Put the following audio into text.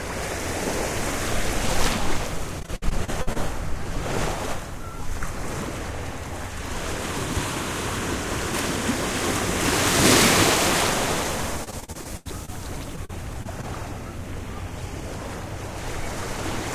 (no speech)